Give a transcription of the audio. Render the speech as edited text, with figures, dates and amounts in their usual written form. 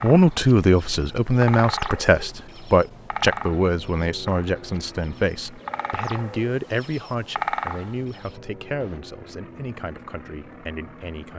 One or two of the officers opened their mouths to protest, but checked their words when they saw Jackson's stern face. They had endured every hardship, and they knew how to take care of themselves in any kind of country and in any kind